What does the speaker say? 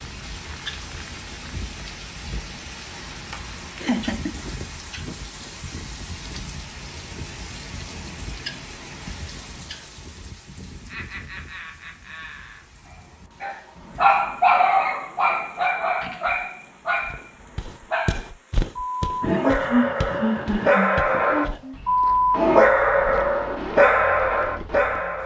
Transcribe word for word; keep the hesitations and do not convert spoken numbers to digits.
(no speech)